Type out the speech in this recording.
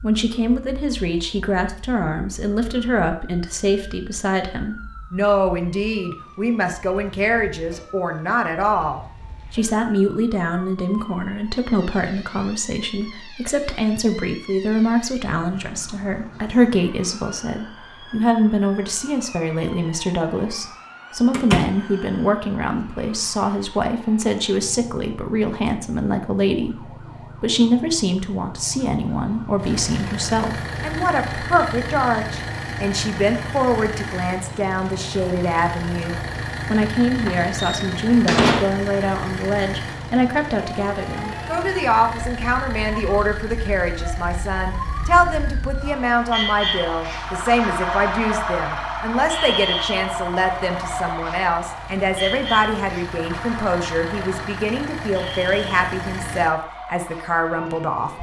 When she came within his reach, he grasped her arms and lifted her up into safety beside him. "No, indeed. We must go in carriages, or not at all." She sat mutely down in a dim corner and took no part in the conversation, except to answer briefly the remarks which Alan addressed to her. At her gate, Isabel said, "You haven't been over to see us very lately, Mr. Douglas." Some of the men who'd been working round the place saw his wife and said she was sickly but real handsome and like a lady. But she never seemed to want to see anyone or be seen herself. "And what a perfect arch!" And she bent forward to glance down the shaded avenue. "When I came here, I saw some June bells growing right out on the ledge, and I crept out to gather them." "Go to the office and countermand the order for the carriages, my son. Tell them to put the amount on my bill, the same as if I'd used them, unless they get a chance to let them to someone else." And as everybody had regained composure, he was beginning to feel very happy himself as the car rumbled off.